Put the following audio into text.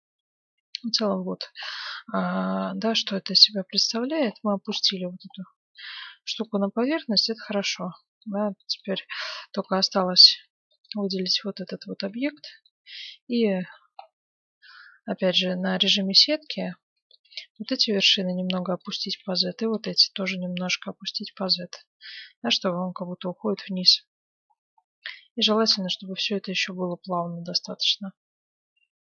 В целом вот, да, что это из себя представляет. Мы опустили вот эту штуку на поверхность, это хорошо. Да, теперь только осталось выделить вот этот вот объект. И опять же на режиме сетки вот эти вершины немного опустить по Z. И вот эти тоже немножко опустить по Z. Да, чтобы он как будто уходит вниз. И желательно, чтобы все это еще было плавно достаточно.